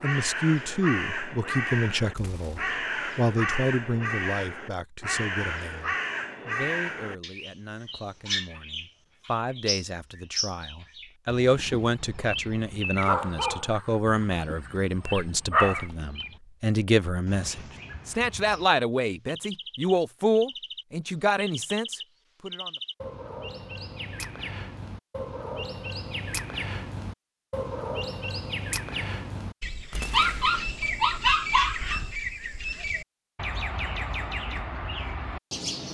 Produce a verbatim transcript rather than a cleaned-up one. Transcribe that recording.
and the skew too will keep them in check a little, while they try to bring the life back to so good a man. Very early at nine o'clock in the morning, five days after the trial, Alyosha went to Katerina Ivanovna's to talk over a matter of great importance to both of them, and to give her a message. Snatch that light away, Betsy, you old fool! Ain't you got any sense? Put it on the...